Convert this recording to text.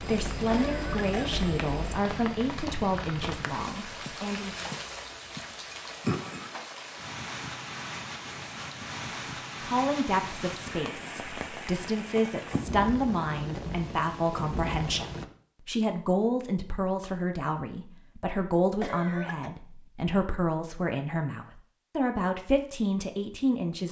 Their slender, grayish needles are from 8 to 12 inches long and in depth. Hauling depths of space, distances that stun the mind and baffle comprehension. She had gold and pearls for her dowry, but her gold was on her head, and her pearls were in her mouth. They're about 15 to 18 inches